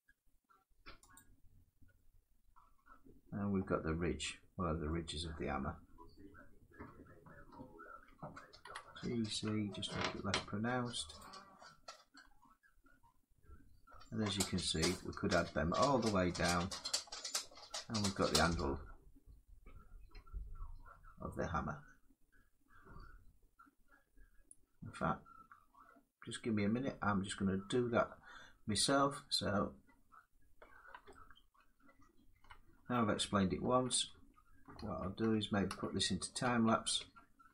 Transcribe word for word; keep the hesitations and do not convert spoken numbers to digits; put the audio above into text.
And we've got the ridge, well, the ridges of the hammer. G C, just make it less pronounced. And as you can see, we could add them all the way down, and we've got the handle of the hammer. In fact, just give me a minute, I'm just going to do that myself. So now I've explained it once, what I'll do is maybe put this into time lapse